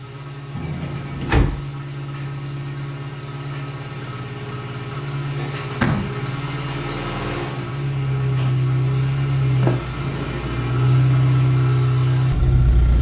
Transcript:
(no speech)